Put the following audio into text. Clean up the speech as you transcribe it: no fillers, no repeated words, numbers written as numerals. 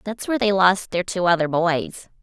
That's where they lost their 2 other boys.